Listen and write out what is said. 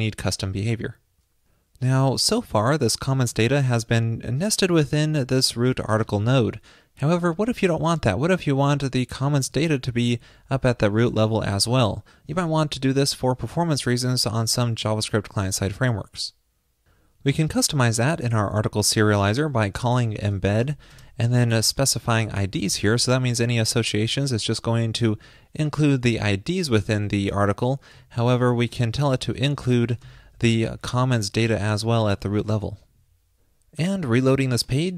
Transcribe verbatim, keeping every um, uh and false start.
need custom behavior. Now, so far, this comments data has been nested within this root article node. However, what if you don't want that? What if you want the comments data to be up at the root level as well? You might want to do this for performance reasons on some JavaScript client-side frameworks. We can customize that in our article serializer by calling embed and then uh, specifying I Ds here. So that means any associations is just going to include the I Ds within the article. However, we can tell it to include the comments data as well at the root level. And reloading this page